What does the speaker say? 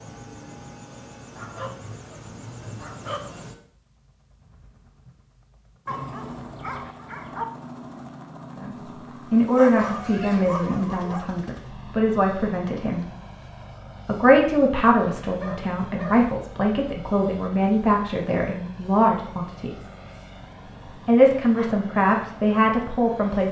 in order not to see their misery and die of hunger, but his wife prevented him. A great deal of powder was stored in the town, and rifles, blankets, and clothing were manufactured there in large quantities. In this cumbersome craft they had to pull from place